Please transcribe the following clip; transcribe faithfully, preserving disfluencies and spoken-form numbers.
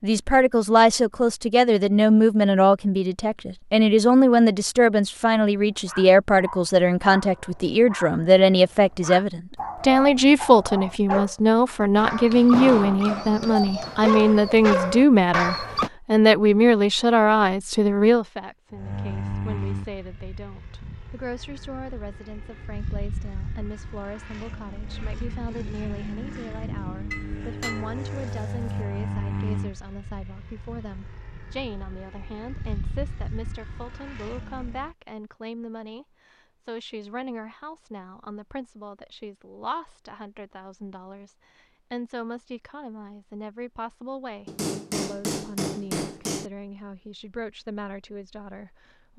These particles lie so close together that no movement at all can be detected, and it is only when the disturbance finally reaches the air particles that are in contact with the eardrum that any effect is evident. Stanley G. Fulton, if you must know, for not giving you any of that money. I mean that things do matter, and that we merely shut our eyes to the real facts in the case when we say that they don't. The grocery store, the residence of Frank Blaisdell, and Miss Flora's humble cottage might be found at nearly any daylight hour, with from one to a dozen curious-eyed gazers on the sidewalk before them. Jane, on the other hand, insists that Mister Fulton will come back and claim the money, so she's renting her house now on the principle that she's lost a hundred thousand dollars, and so must economize in every possible way. He blows upon his knees, considering how he should broach the matter to his daughter,